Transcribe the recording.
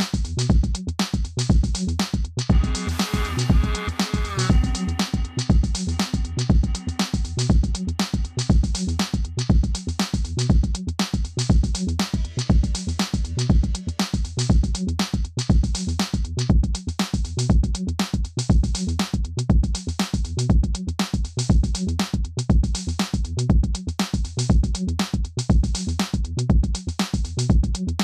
(no speech)